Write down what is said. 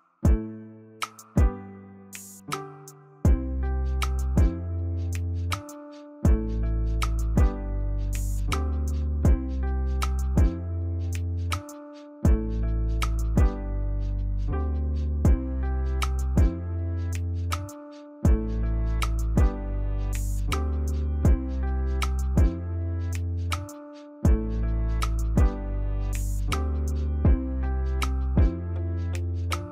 (no speech)